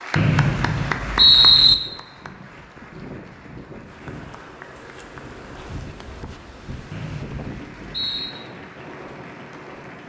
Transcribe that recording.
(no speech)